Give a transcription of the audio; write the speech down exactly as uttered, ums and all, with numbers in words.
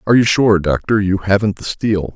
Are you sure, Doctor, you haven't the steel?